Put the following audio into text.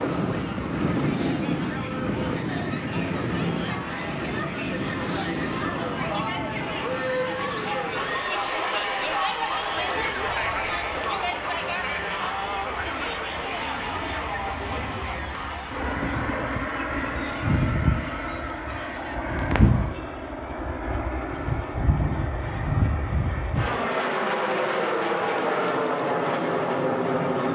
(no speech)